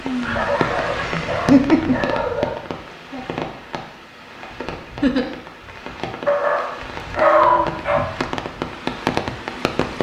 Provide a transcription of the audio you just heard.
(no speech)